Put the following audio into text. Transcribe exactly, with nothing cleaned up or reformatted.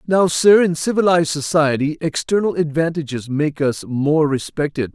Now, sir, in civilized society, external advantages make us more respected.